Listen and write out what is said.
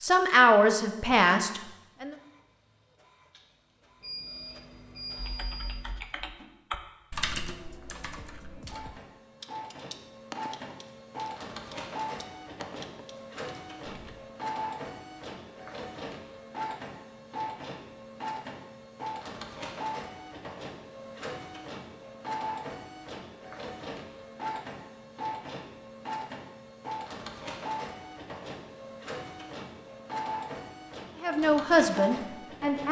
Some hours have passed, and I have no husband, and